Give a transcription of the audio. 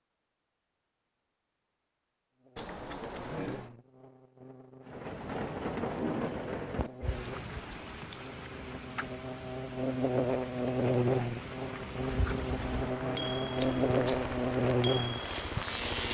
(no speech)